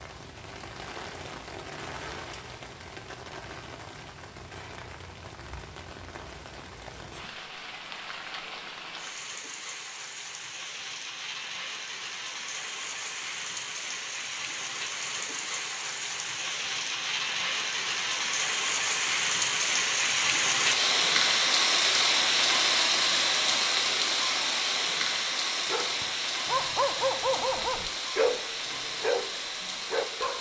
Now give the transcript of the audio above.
(no speech)